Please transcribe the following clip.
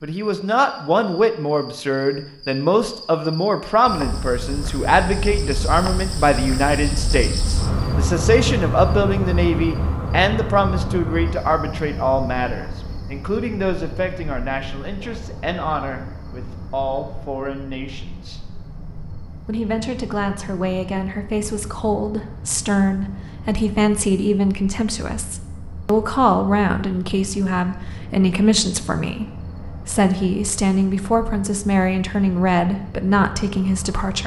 But he was not one whit more absurd than most of the more prominent persons who advocate disarmament by the United States, the cessation of upbuilding the Navy, and the promise to agree to arbitrate all matters, including those affecting our national interests and honor, with all foreign nations. When he ventured to glance her way again, her face was cold, stern, and he fancied even contemptuous. "I will call round in case you have any commissions for me," said he, standing before Princess Mary and turning red, but not taking his departure.